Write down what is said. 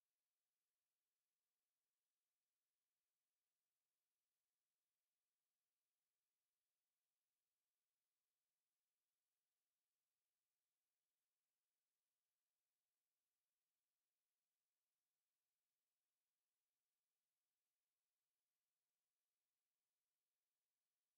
(no speech)